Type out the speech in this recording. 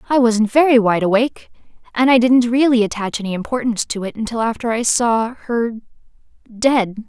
I wasn't very wide awake, and I didn't really attach any importance to it until after I saw her dead.